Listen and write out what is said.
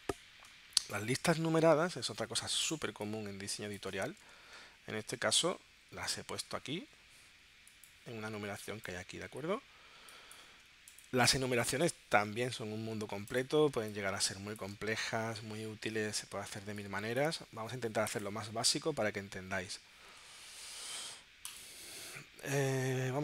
Las listas numeradas es otra cosa súper común en diseño editorial. En este caso las he puesto aquí, en una numeración que hay aquí, ¿de acuerdo? Las enumeraciones también son un mundo completo, pueden llegar a ser muy complejas, muy útiles, se puede hacer de 1000 maneras. Vamos a intentar hacer lo más básico para que entendáis.